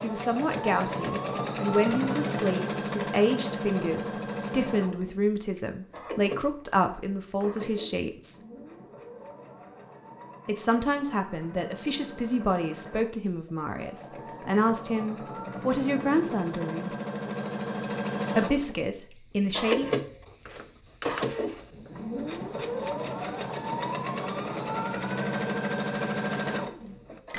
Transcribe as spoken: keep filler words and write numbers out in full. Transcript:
He was somewhat gouty, and when he was asleep, his aged fingers, stiffened with rheumatism, lay crooked up in the folds of his sheets. It sometimes happened that officious busybodies spoke to him of Marius, and asked him, "What is your grandson doing?" A biscuit in the shady...